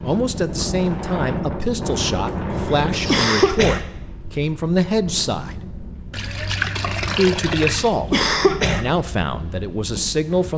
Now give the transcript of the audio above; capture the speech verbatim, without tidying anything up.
Almost at the same time, a pistol shot, flash, and report came from the hedge side. True to the assault, now found that it was a signal from